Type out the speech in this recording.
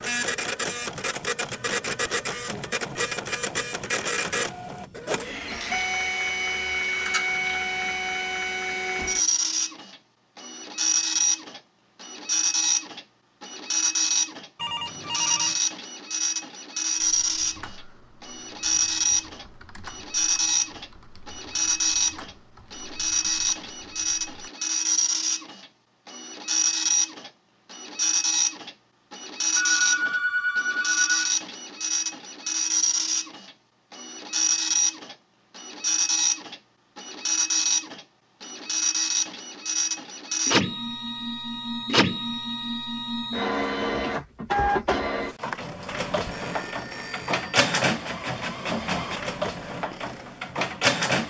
(no speech)